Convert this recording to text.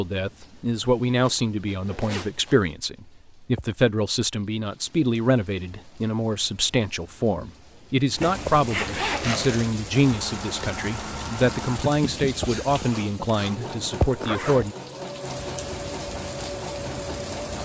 death is what we now seem to be on the point of experiencing, if the federal system be not speedily renovated in a more substantial form. It is not probable, considering the genius of this country, that the complying states would often be inclined to support the authority